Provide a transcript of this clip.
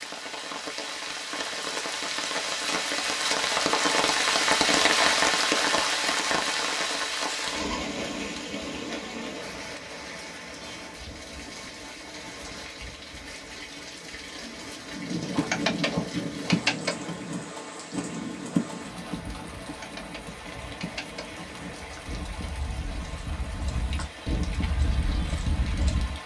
(no speech)